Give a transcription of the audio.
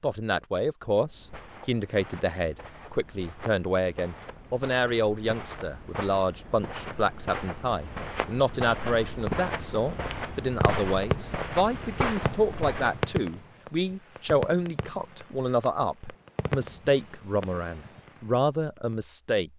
Not in that way, of course. He indicated the head, quickly turned away again, of an airy old youngster with a large bunch black satin tie. Not in admiration of that sort, but in other ways. If I begin to talk like that too, we shall only cut one another up. Mistake, Romoran. Rather a mistake.